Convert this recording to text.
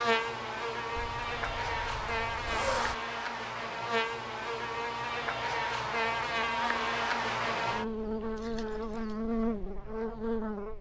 (no speech)